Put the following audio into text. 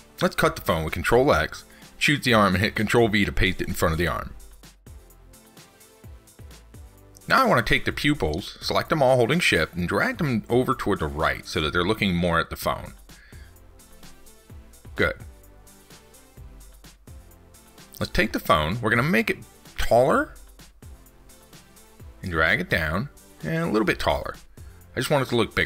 Let's cut the phone with Control X, choose the arm, and hit Control V to paste it in front of the arm. Now I want to take the pupils, select them all holding Shift, and drag them over toward the right so that they're looking more at the phone. Good. Let's take the phone, we're going to make it taller, and drag it down, and a little bit taller. I just want it to look bigger.